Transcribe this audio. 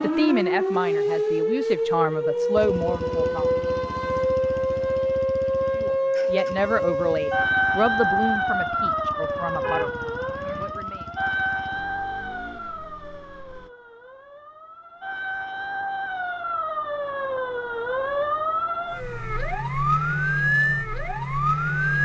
The theme in F minor has the elusive charm of a slow, mournful song, yet never overlaid. Rub the bloom from a peach or from a butterfly, and what remains.